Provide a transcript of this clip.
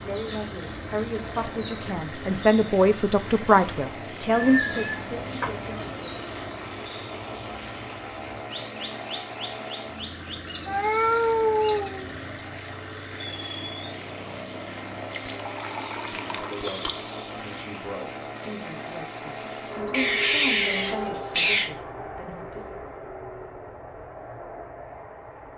Very lovely. Hurry as fast as you can and send a boy for Dr. Brightwell. Tell him to take 6 bacon eggs. By the way, this machine broke. Easy, Alexei. You understand when a guy is so busy. I know difficult.